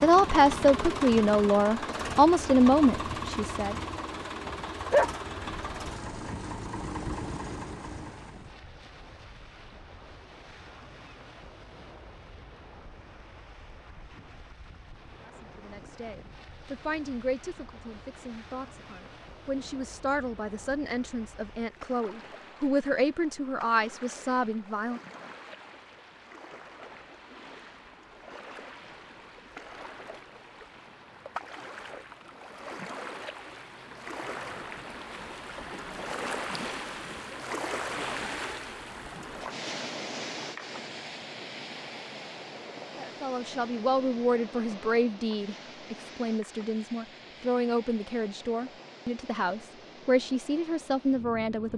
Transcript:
It all passed so quickly, you know, Laura. Almost in a moment, she said. For the next day, but finding great difficulty in fixing her thoughts upon it, when she was startled by the sudden entrance of Aunt Chloe, who with her apron to her eyes was sobbing violently. That fellow shall be well rewarded for his brave deed, exclaimed Mr. Dinsmore, throwing open the carriage door into the house, where she seated herself in the veranda with a